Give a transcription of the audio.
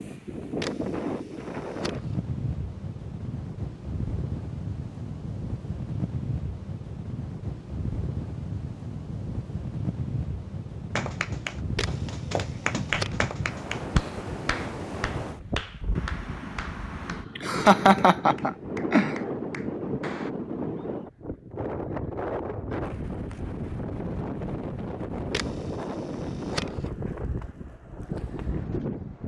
(no speech)